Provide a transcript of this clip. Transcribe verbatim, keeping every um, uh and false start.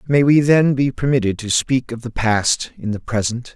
May we then be permitted to speak of the past in the present,